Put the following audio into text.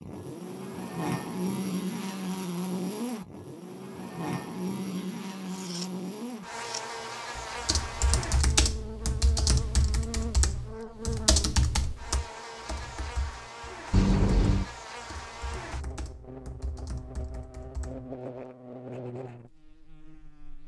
(no speech)